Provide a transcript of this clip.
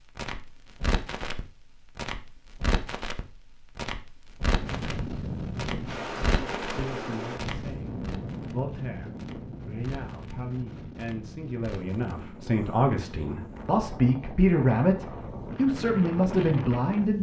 Voltaire, Raynal, Paris, and singularly enough, St. Augustine. I'll speak, Peter Rabbit. You certainly must have been blind and